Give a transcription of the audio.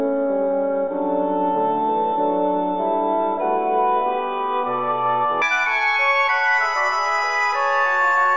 (no speech)